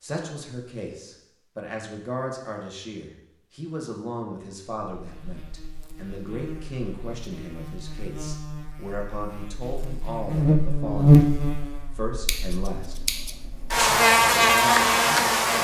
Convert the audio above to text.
Such was her case, but as regards Ardashir, he was alone with his father that night, and the great king questioned him of his case, whereupon he told him all that had befallen him, first and last.